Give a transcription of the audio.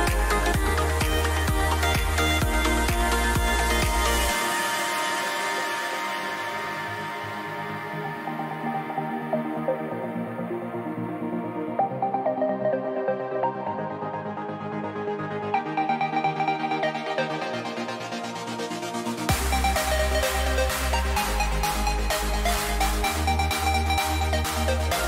(no speech)